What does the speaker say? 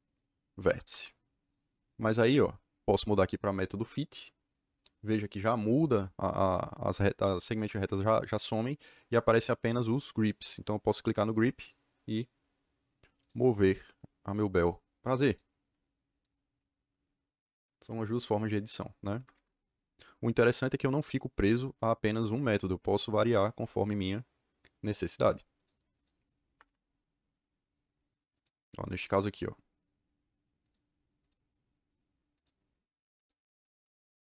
vértice. Mas aí, ó, posso mudar aqui para método fit. Veja que já muda, as segmentos de retas já somem e aparecem apenas os grips. Então eu posso clicar no grip e mover a meu bel prazer. São as duas formas de edição, né? O interessante é que eu não fico preso a apenas um método. Eu posso variar conforme minha necessidade. Ó, neste caso aqui, ó.